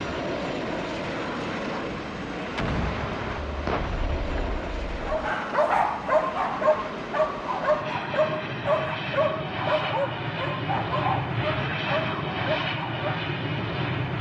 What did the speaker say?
(no speech)